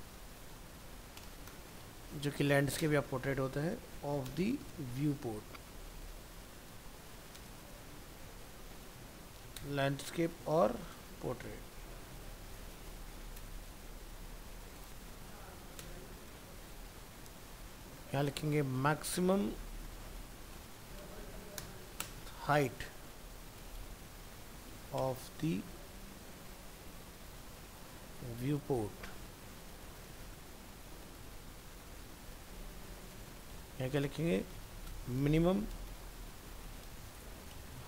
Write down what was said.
जो कि लैंडस्केप या पोर्ट्रेट होता है of the view port, landscape और पोर्ट्रेट। यहाँ लिखेंगे maximum height of the view port. यहाँ क्या लिखेंगे, मिनिमम